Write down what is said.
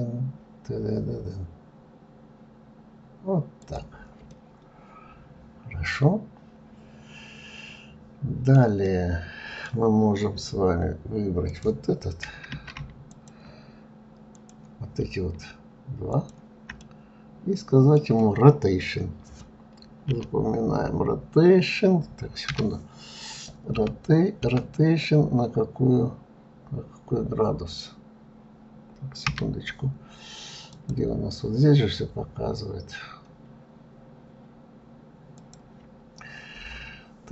Вот так. Хорошо. Далее мы можем с вами выбрать вот эти вот два и сказать ему rotation. Запоминаем rotation. Так, секунду. Rotation на какой градус? Так, секундочку. Где у нас? Вот здесь же все показывает.